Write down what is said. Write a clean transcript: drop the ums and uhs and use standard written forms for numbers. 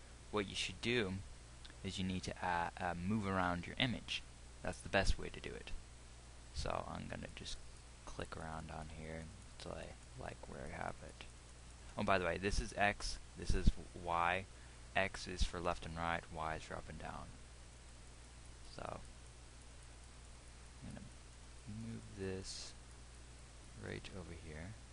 what you should do is you need to move around your image. That's the best way to do it. So I'm gonna just click around on here until I like where I have it. Oh, by the way, this is X, this is Y. X is for left and right, Y is for up and down. So I'm gonna move this right over here.